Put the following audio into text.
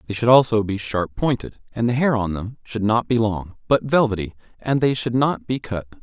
They should also be sharp-pointed, and the hair on them should not be long, but velvety, and they should not be cut.